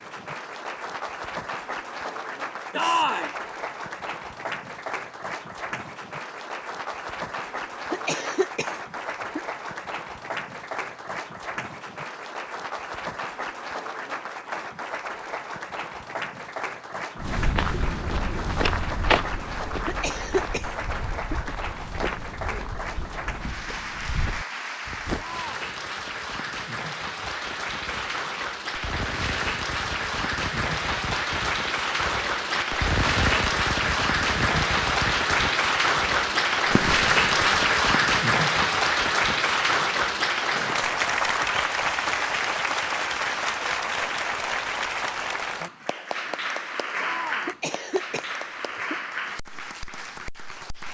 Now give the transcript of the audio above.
Die!